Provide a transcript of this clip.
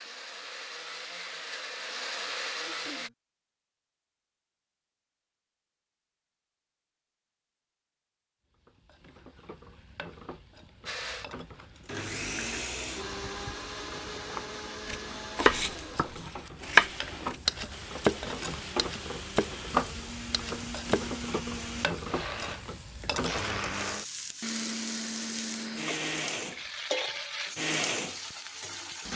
(no speech)